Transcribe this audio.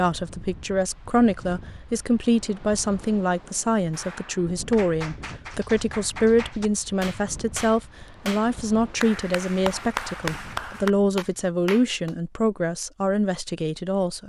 The art of the picturesque chronicler is completed by something like the science of the true historian. The critical spirit begins to manifest itself, and life is not treated as a mere spectacle, but the laws of its evolution and progress are investigated also.